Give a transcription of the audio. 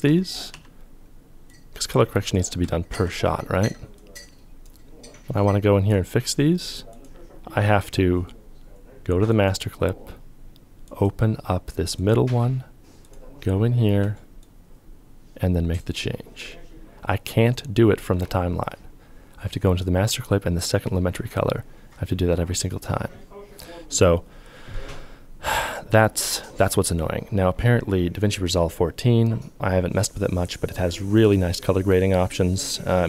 these? Because color correction needs to be done per shot, right? When I want to go in here and fix these, I have to go to the master clip, open up this middle one, go in here, and then make the change. I can't do it from the timeline. I have to go into the master clip and the second elementary color. I have to do that every single time. So that's what's annoying. Now apparently DaVinci Resolve 14, I haven't messed with it much, but it has really nice color grading options.